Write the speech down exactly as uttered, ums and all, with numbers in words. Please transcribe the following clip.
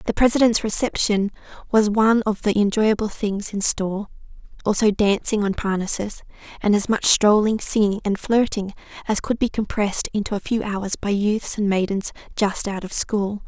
The president's reception was one of the enjoyable things in store, also dancing on Parnassus, and as much strolling, singing and flirting as could be compressed into a few hours by youths and maidens just out of school.